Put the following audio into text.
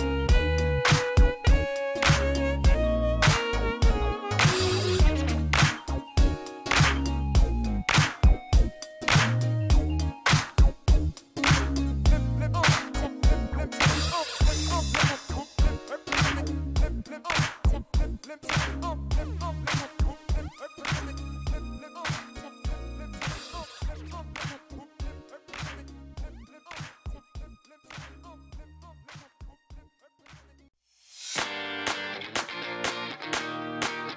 (no speech)